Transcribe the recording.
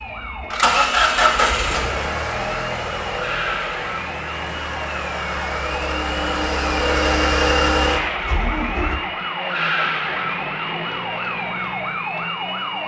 (no speech)